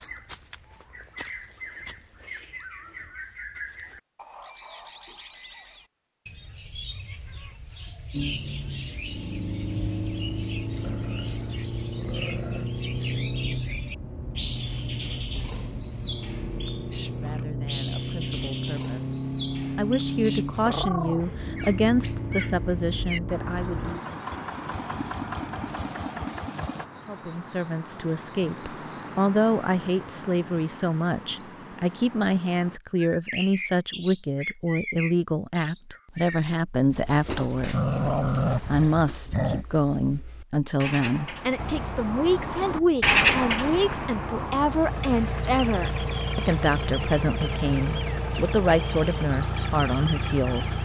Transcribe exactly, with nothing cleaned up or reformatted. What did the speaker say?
Rather than a principal purpose. I wish here to caution you against the supposition that I would be helping servants to escape. Although I hate slavery so much, I keep my hands clear of any such wicked or illegal act. Whatever happens afterwards, I must keep going until then. And it takes them weeks and weeks and weeks and forever and ever. The second doctor presently came, with the right sort of nurse hard on his heels.